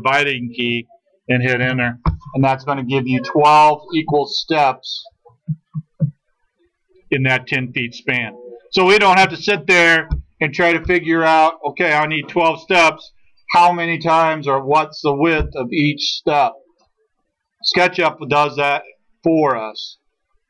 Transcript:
dividing key and hit enter. And that's going to give you 12 equal steps in that 10 feet span. So we don't have to sit there and try to figure out, okay, I need 12 steps. How many times or what's the width of each step? SketchUp does that for us.